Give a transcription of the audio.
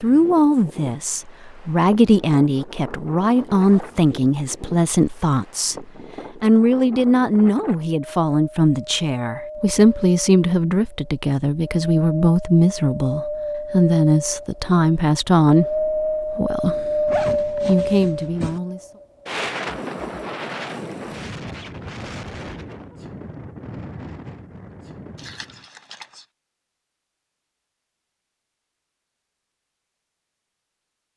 Through all this, Raggedy Andy kept right on thinking his pleasant thoughts, and really did not know he had fallen from the chair. We simply seemed to have drifted together because we were both miserable. And then as the time passed on, well, you came to be my only soul.